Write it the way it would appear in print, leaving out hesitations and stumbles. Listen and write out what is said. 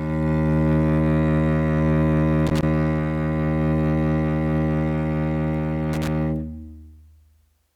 (no speech)